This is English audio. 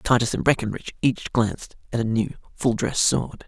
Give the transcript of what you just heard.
Titus and Breckenridge each glanced at a new full-dress sword.